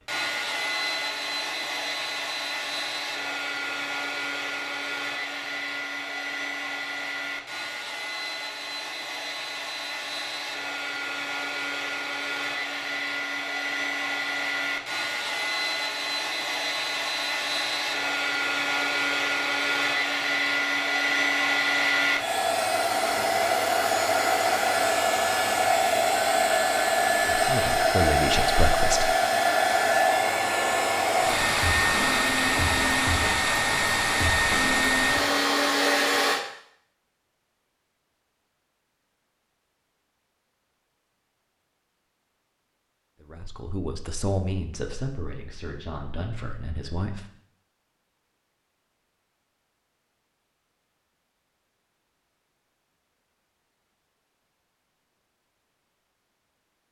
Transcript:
Or maybe just breakfast. The rascal who was the sole means of separating Sir John Dunfern and his wife.